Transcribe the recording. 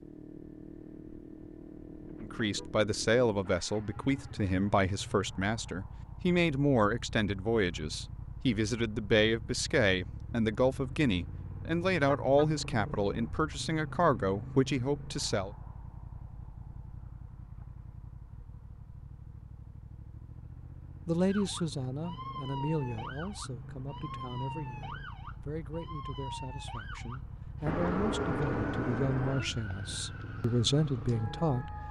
Increased by the sale of a vessel bequeathed to him by his first master, he made more extended voyages. He visited the Bay of Biscay and the Gulf of Guinea, and laid out all his capital in purchasing a cargo which he hoped to sell. The ladies Susanna and Amelia also come up to town every year, very greatly to their satisfaction, and are most devoted to the young Marchioness, who resented being taught